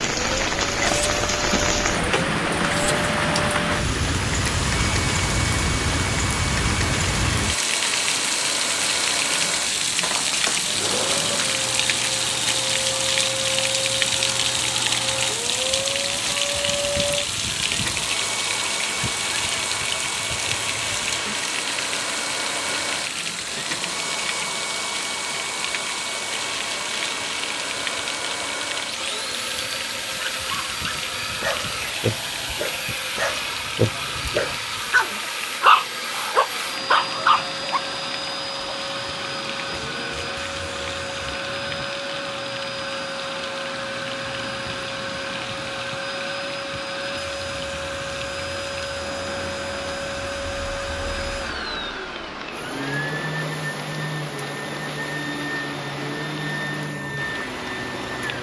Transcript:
(no speech)